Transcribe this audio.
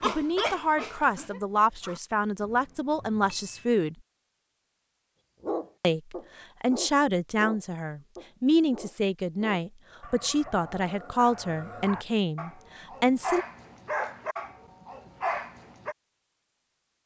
but beneath the hard crust of the lobster is found a delectable and luscious food, and shouted down to her, meaning to say good night, but she thought that I had called her, and came, and